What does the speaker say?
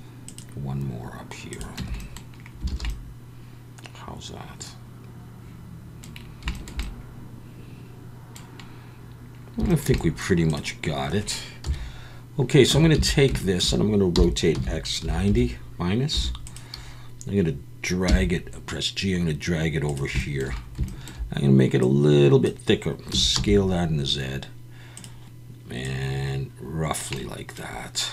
one more up here. How's that? I think we pretty much got it. Okay, so I'm going to take this and I'm going to rotate X90 minus. I'm going to drag it, press G, I'm going to drag it over here. I'm going to make it a little bit thicker, scale that in the Z, and roughly like that.